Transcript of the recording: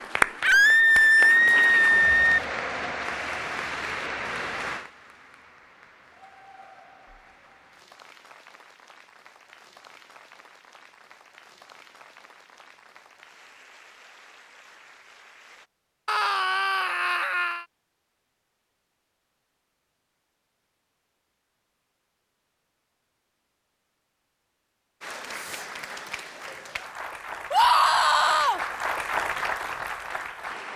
(no speech)